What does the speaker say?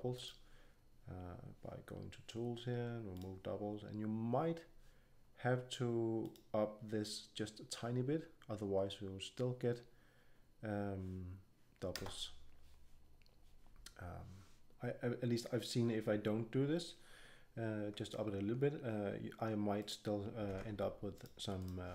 doubles by going to tools here and remove doubles, and you might have to up this just a tiny bit, otherwise we will still get doubles. At least I've seen if I don't do this, just up it a little bit, I might still end up with some